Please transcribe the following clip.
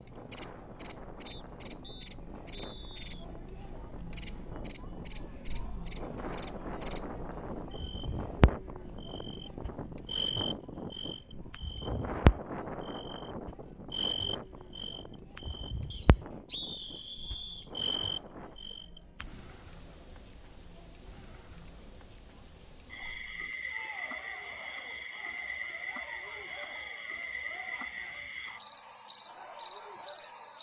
(no speech)